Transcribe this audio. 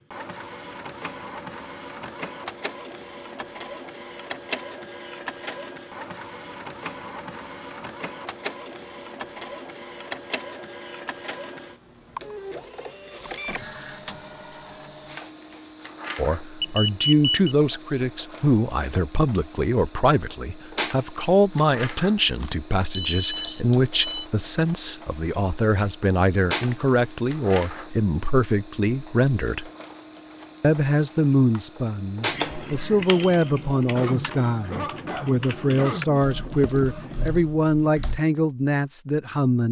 Are due to those critics who, either publicly or privately, have called my attention to passages in which the sense of the author has been either incorrectly or imperfectly rendered. Web has the moon spun, a silver web upon all the sky, where the frail stars quiver, every one like tangled gnats that hum